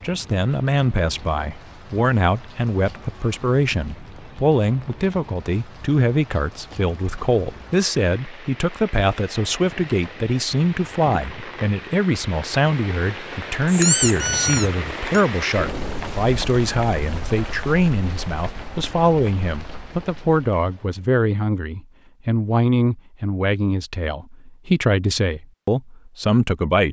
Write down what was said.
Just then a man passed by, worn out and wet with perspiration, pulling, with difficulty, 2 heavy carts filled with coal. This said, he took the path at so swift a gait that he seemed to fly, and at every small sound he heard, he turned in fear to see whether the terrible shark, 5 stories high and with a train in his mouth, was following him. But the poor dog was very hungry, and whining and wagging his tail, he tried to say, "Some took a bite,